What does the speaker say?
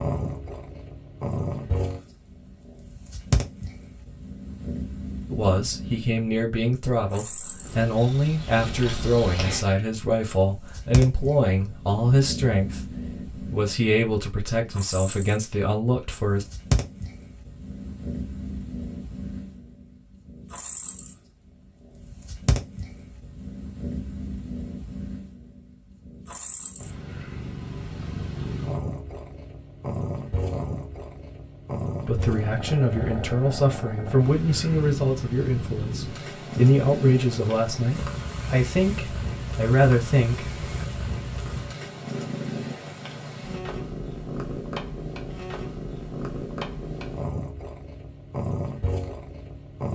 He came near being throttled, and only after throwing aside his rifle and employing all his strength was he able to protect himself against the unlooked-for. But the reaction of your internal suffering from witnessing the results of your influence in the outrages of last night? I rather think...